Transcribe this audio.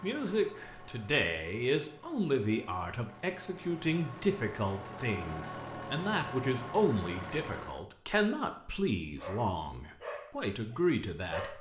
Music today is only the art of executing difficult things, and that which is only difficult cannot please long. Quite agree to that.